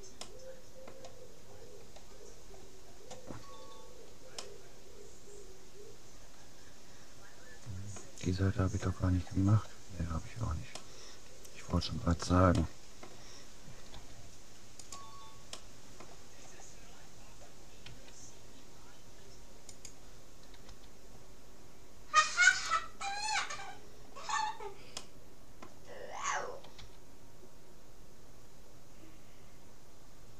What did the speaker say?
Die Seite habe ich doch gar nicht gemacht. Ne, habe ich auch nicht. Ich wollte schon gerade sagen.